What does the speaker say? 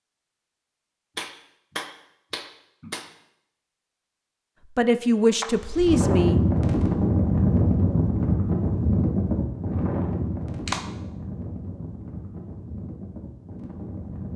But if you wish to please me,